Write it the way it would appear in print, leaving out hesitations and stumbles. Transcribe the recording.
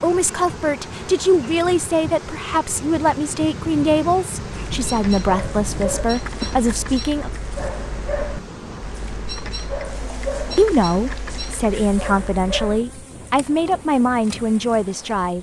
Oh, Miss Cuthbert, did you really say that perhaps you would let me stay at Green Gables? She said in a breathless whisper, as if speaking. You know, said Anne confidentially, I've made up my mind to enjoy this drive.